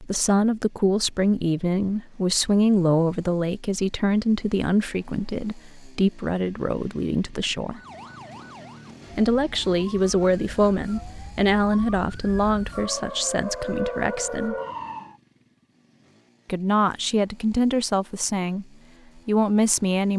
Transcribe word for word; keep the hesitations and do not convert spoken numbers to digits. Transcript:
The sun of the cool spring evening was swinging low over the lake as he turned into the unfrequented, deep-rutted road leading to the shore. Intellectually, he was a worthy foeman, and Alan had often longed for such sense coming to Rexton. Could not, she had to content herself with saying, "You won't miss me any